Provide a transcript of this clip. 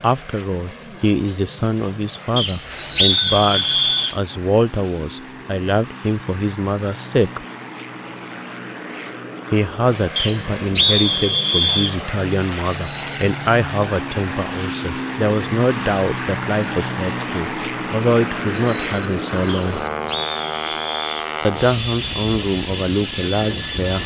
After all, he is the son of his father, and bad as Walter was, I loved him for his mother's sake. He has a temper inherited from his Italian mother, and I have a temper also. There was no doubt that life was extinct, although it could not have been so long. The Durhams' own room overlooked a large spare